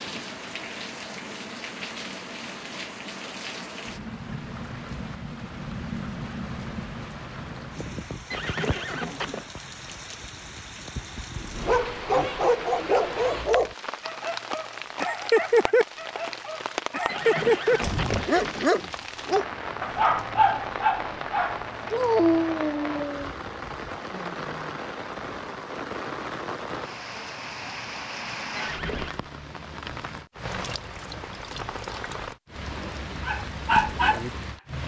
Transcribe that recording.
(no speech)